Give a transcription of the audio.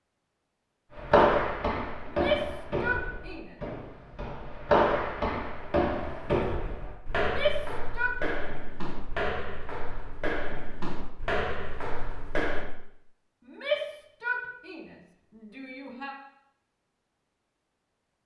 (no speech)